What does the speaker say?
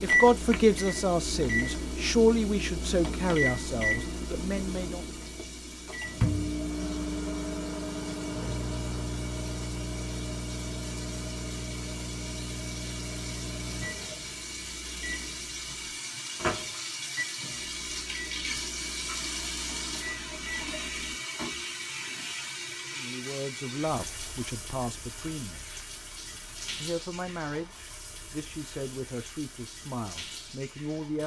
If God forgives us our sins, surely we should so carry ourselves that men may not... words of love which had passed between them. Here for my marriage, this she said with her sweetest smile, making all the